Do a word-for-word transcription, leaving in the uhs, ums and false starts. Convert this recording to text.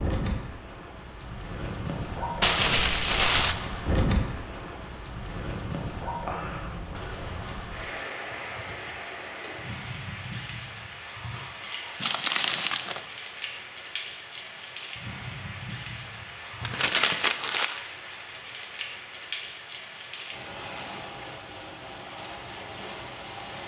(no speech)